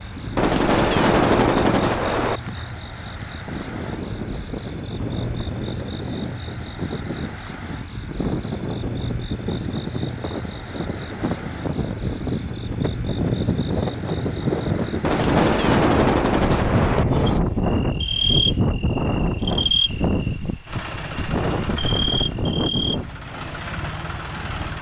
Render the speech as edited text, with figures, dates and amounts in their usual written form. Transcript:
(no speech)